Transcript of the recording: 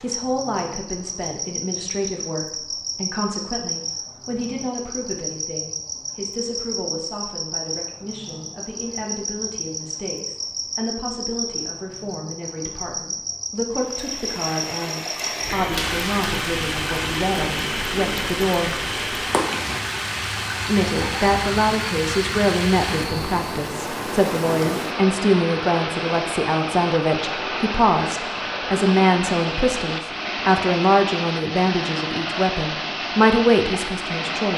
His whole life had been spent in administrative work, and consequently, when he did not approve of anything, his disapproval was softened by the recognition of the inevitability of mistakes and the possibility of reform in every department. The clerk took the card and, obviously not observing what he read on it, went to the door. Admitted that the latter case is rarely met with in practice, said the lawyer, and stealing a glance at Alexei Alexandrovich, he paused, as a man selling pistols, after enlarging on the advantages of each weapon, might await his customer's choice.